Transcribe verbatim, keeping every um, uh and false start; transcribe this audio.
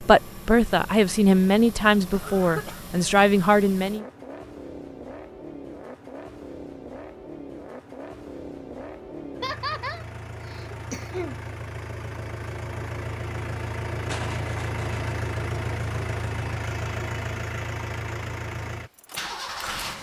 But, Bertha, I have seen him many times before, and striving hard in many...